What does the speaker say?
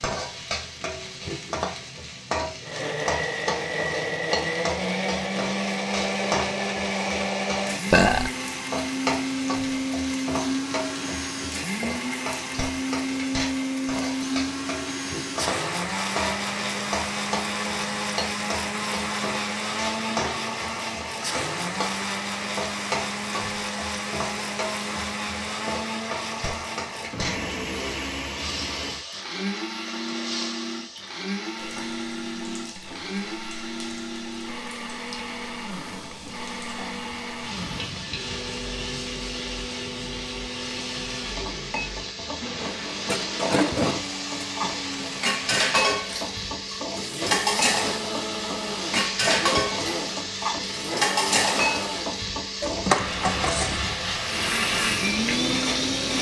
(no speech)